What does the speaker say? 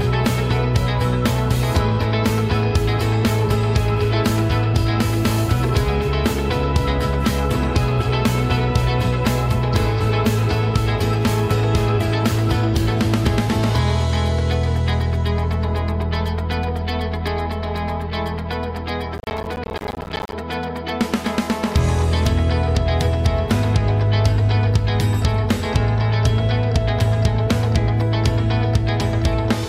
(no speech)